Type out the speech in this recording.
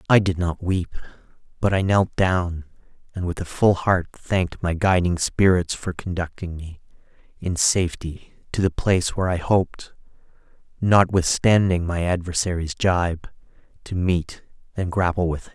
I did not weep, but I knelt down, and with a full heart thanked my guiding spirits for conducting me in safety to the place where I hoped, notwithstanding my adversary's jibe, to meet and grapple with